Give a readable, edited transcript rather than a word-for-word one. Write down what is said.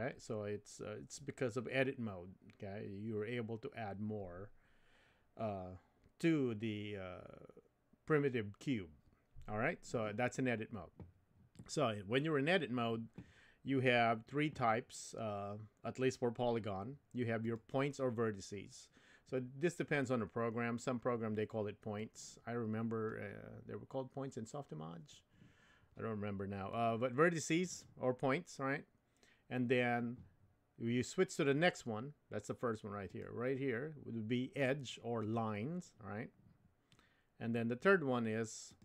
Right, so it's because of edit mode. Okay, you're able to add more to the primitive cube. All right, so that's an edit mode. So when you're in edit mode, you have three types, at least for Polygon. You have your points or vertices. So this depends on the program. Some program they call it points. I remember they were called points in Softimage. I don't remember now. But vertices or points, right? And then you switch to the next one. That's the first one right here. Right here would be edge or lines, right? And then the third one is